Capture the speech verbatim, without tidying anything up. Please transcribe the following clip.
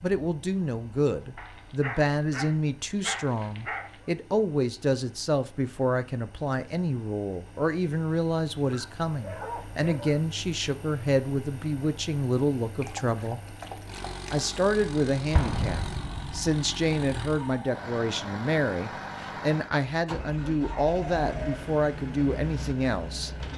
but it will do no good. The bad is in me too strong. It always does itself before I can apply any rule, or even realize what is coming. And again she shook her head with a bewitching little look of trouble. I started with a handicap, since Jane had heard my declaration to Mary, and I had to undo all that before I could do anything else.